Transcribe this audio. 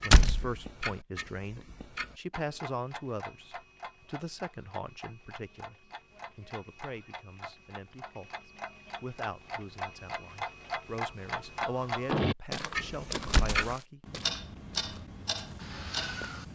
When this first point is drained, she passes on to others, to the second haunch in particular, until the prey becomes an empty pulp, without losing its outline. Rosemary's along the edge of a path sheltered by a rocky